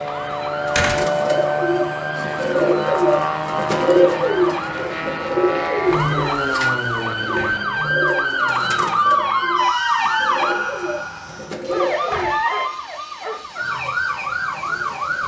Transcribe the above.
(no speech)